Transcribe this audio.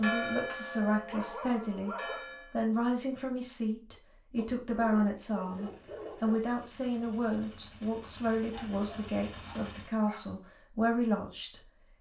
and looked at Sir Ratcliffe steadily. Then, rising from his seat, he took the baronet's arm, and without saying a word, walked slowly towards the gates of the castle where he lodged.